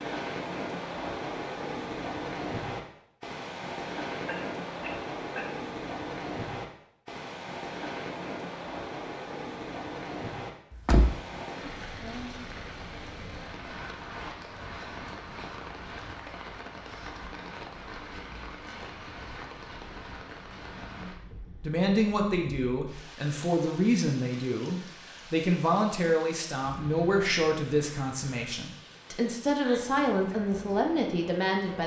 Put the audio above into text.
demanding what they do, and for the reason they do, they can voluntarily stop nowhere short of this consummation. Instead of the silence and the solemnity demanded by